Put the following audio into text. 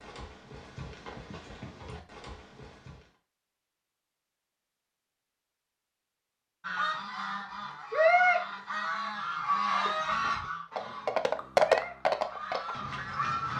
(no speech)